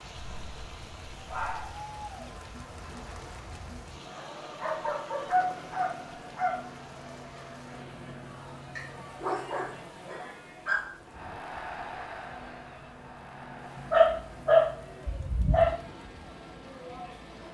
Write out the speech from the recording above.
(no speech)